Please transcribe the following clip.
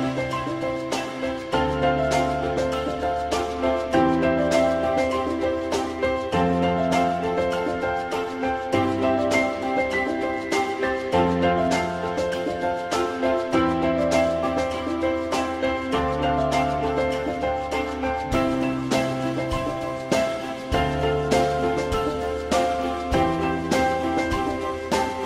(no speech)